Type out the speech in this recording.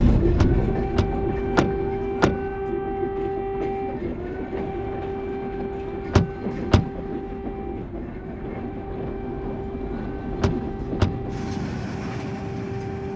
(no speech)